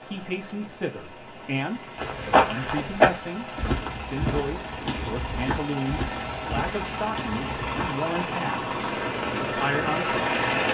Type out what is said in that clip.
he hastened thither, and, again prepossessing, with his thin voice, short pantaloons, lack of stockings, and worn hat, he was hired on credit.